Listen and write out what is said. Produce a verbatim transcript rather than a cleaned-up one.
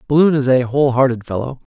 Balloon is a wholehearted fellow,